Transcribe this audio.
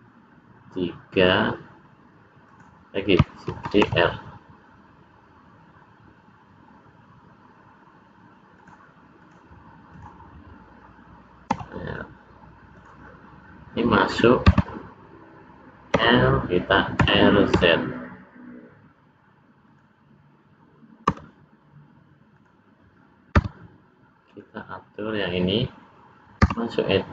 3 lagi seperti L. Ini masuk L, kita RZ. Kita atur yang ini masuk ED.